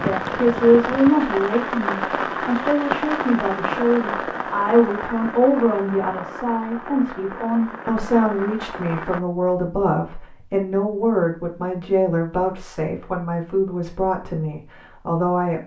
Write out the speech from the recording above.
His was almost licking me, and still he shook me by the shoulder. I would turn over on the other side and sleep on. No sound reached me from the world above, and no word would my jailer vouchsafe when my food was brought to me, although I